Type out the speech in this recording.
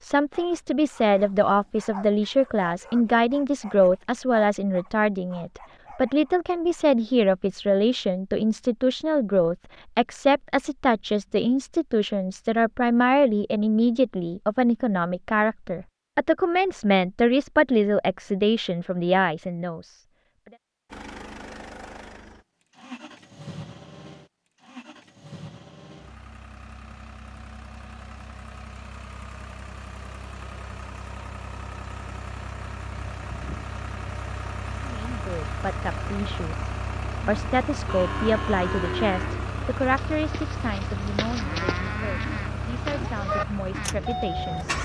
Something is to be said of the office of the leisure class in guiding this growth as well as in retarding it, but little can be said here of its relation to institutional growth except as it touches the institutions that are primarily and immediately of an economic character. At the commencement, there is but little exudation from the eyes and nose. But capricious, or stethoscope be applied to the chest, the characteristic signs of pneumonia will be heard. These are sounds of moist crepitations,